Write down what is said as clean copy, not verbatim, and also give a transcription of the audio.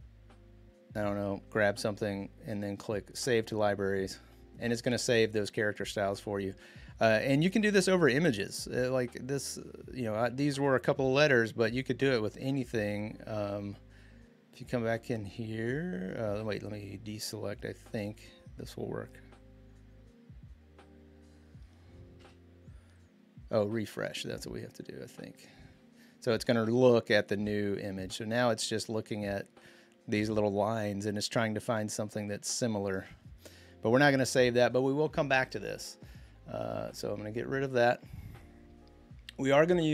I don't know, grab something and then click Save to Libraries, and it's going to save those character styles for you. And you can do this over images like this. You know, these were a couple of letters, but you could do it with anything. If you come back in here, wait, let me deselect. I think this will work. Oh, refresh. That's what we have to do, I think. So it's going to look at the new image. So now it's just looking at these little lines and it's trying to find something that's similar. But we're not going to save that, but we will come back to this. So I'm going to get rid of that. We are going to use